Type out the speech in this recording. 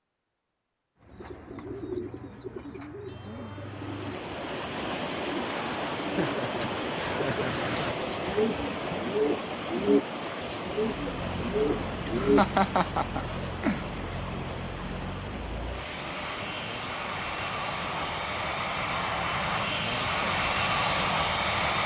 (no speech)